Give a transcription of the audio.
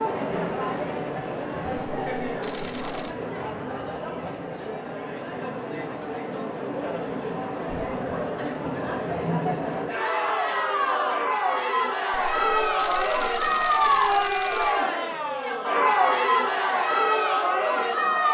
(no speech)